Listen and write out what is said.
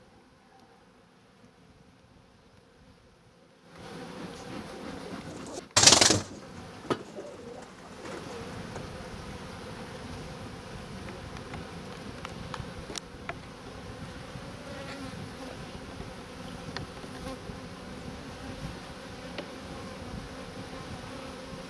(no speech)